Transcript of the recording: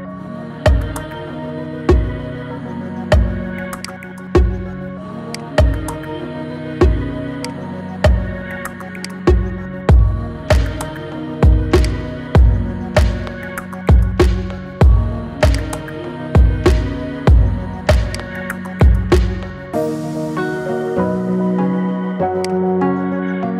(no speech)